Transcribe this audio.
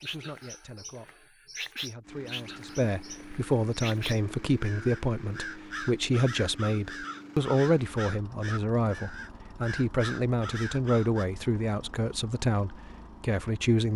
It was not yet 10 o'clock. He had 3 hours to spare before the time came for keeping the appointment, which he had just made. It was all ready for him on his arrival, and he presently mounted it and rode away through the outskirts of the town, carefully choosing